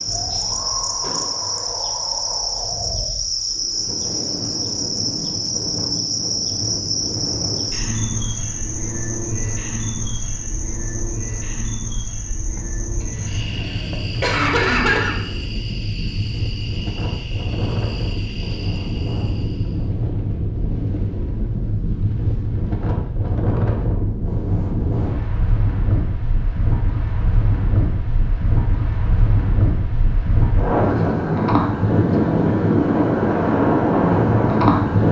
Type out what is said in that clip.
(no speech)